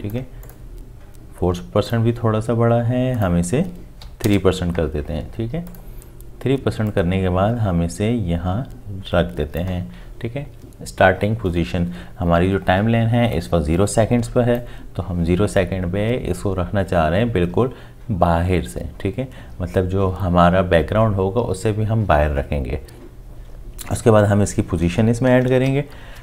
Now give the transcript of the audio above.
ठीक है, 4% भी थोड़ा सा बड़ा है, हम इसे 3% कर देते हैं। ठीक है, 3% करने के बाद हम इसे यहाँ रख देते हैं। ठीक है, स्टार्टिंग पोजीशन हमारी जो टाइम लाइन है इस वक्त 0 सेकंड्स पर है, तो हम 0 सेकंड पे इसको रखना चाह रहे हैं बिल्कुल बाहर से। ठीक है, मतलब जो हमारा बैकग्राउंड होगा उससे भी हम बाहर रखेंगे। उसके बाद हम इसकी पोजीशन इसमें ऐड करेंगे।